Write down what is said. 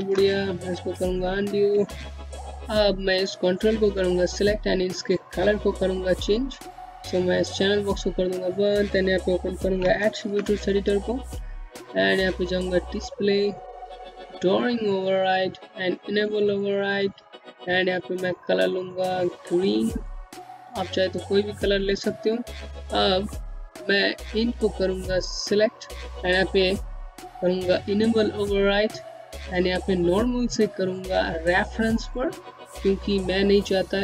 बढ़िया। मैं इसको करूँगा अनड्यू। अब मैं इस कंट्रोल को करूँगा सिलेक्ट एंड इसके कलर को करूँगा चेंज। सो मैं इस चैनल बॉक्स को कर दूँगा बंद। देन यहाँ पे ओपन करूँगा एट्रीब्यूट्स एडिटर को एंड यहाँ पे जाऊँगा display, drawing override and enable override and यहाँ पे मैं कलर लूँगा ग्रीन। आप चाहे तो कोई भी कलर ले सकते हो। अब मैं इनको करूँगा सिलेक्ट एंड यहाँ पे करूँगा इनेबल ओवरराइड एंड यहाँ पे नॉर्मल से करूँगा रेफरेंस पर, क्योंकि मैं नहीं चाहता